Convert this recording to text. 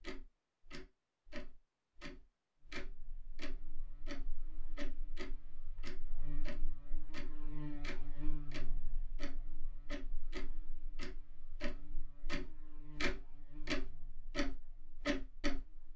(no speech)